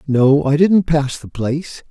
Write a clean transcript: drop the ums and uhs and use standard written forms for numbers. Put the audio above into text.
No, I didn't pass the place.